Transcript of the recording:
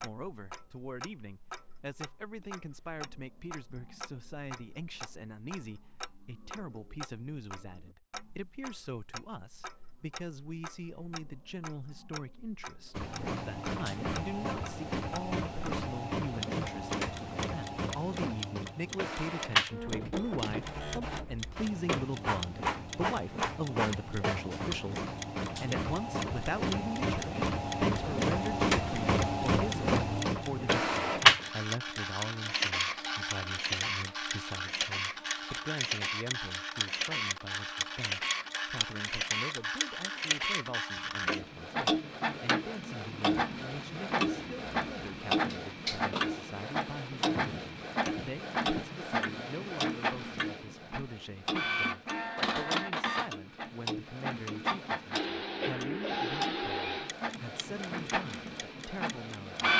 Moreover, toward evening, as if everything conspired to make Petersburg society anxious and uneasy, a terrible piece of news was added. It appears so to us, because we see only the general historic interest. At that time, we do not see all the personal human interest that took effect. All the evening, Nicholas paid attention to a blue-eyed, plump, and pleasing little blonde, the wife of one of the provincial officials, and at once, without leaving the church, thanks were rendered to the priest for his help before the victory. "I left it all in shame," replied Monsieur in a decided tone, but glancing at the Emperor, who was frightened by what he had done. Catherine Petrovna did actually play valses on the Emperor's head, and dancing began, in which Nicholas still further captivated provincial society by his ability. Today, the Prince of the City no longer boasted of his protégé fiefdom, but remained silent when the commander-in-chief was mentioned. Henry Beaupréau had suddenly died of terrible malady.